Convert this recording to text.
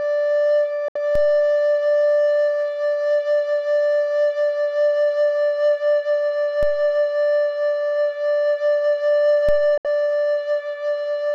(no speech)